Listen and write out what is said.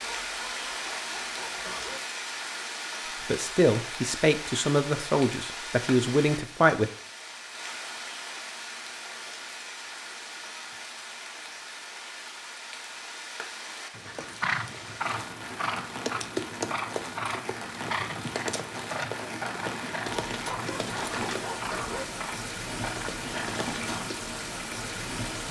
But still he spake to some of the soldiers that he was willing to fight with.